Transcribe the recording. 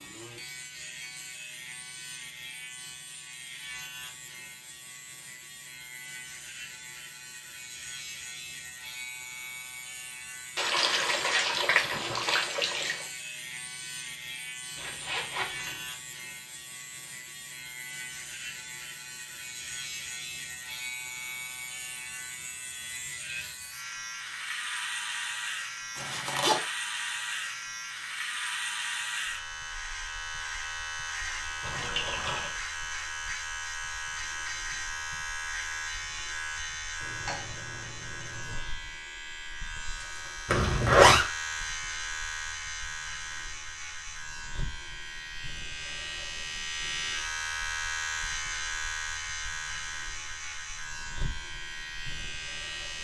(no speech)